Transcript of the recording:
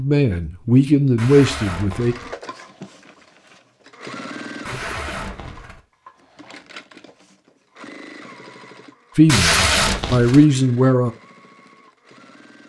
Man, weakened and wasted with a... female, by reason whereof